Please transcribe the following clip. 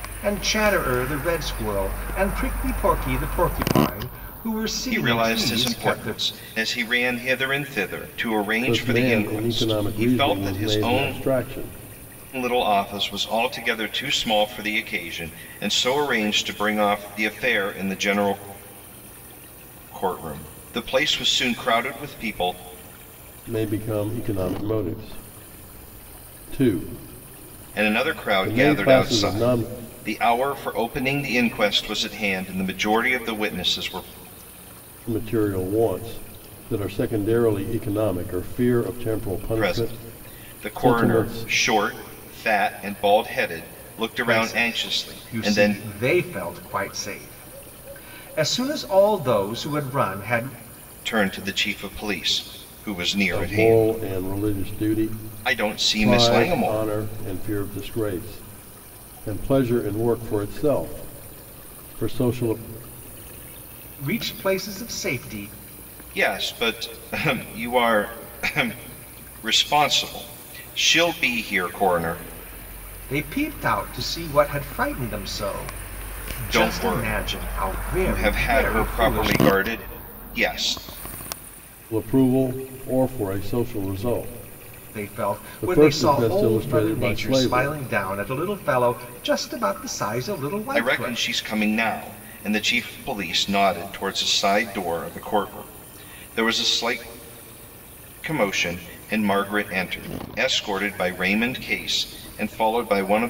and Chatterer the red squirrel, and Prickly Porky the porcupine, who were seeing. He realized his importance as he ran hither and thither to arrange for the inquest. He felt that his own little office was altogether too small for the occasion, and so arranged to bring off the affair in the general courtroom. The place was soon crowded with people. May become economic motives. 2. And another crowd gathered outside. The hour for opening the inquest was at hand, and the majority of the witnesses were material wants that are secondarily economic, or fear of temporal punishment. Present. The coroner, short, fat, and bald-headed, looked around anxiously, and then they felt quite safe. As soon as all those who had run had turned to the chief of police, who was near at hand. Moral and religious duty. I don't see Miss Langmore. Honor and fear of disgrace, and pleasure in work for itself, for social. Reach places of safety. Yes, but you are responsible. She'll be here, coroner. They peeped out to see what had frightened them so. Don't worry. Imagine how very, you have had her properly guarded. Yes. Approval or for a social result. They felt when they saw old Mother Nature smiling down at a little fellow just about the size of little white. I reckon she's coming now, and the chief of police nodded towards the side door of the courtroom. There was a slight commotion, and Margaret entered, escorted by Raymond Case, and followed by one of